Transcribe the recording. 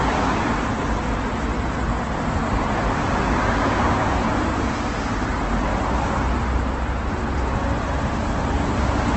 (no speech)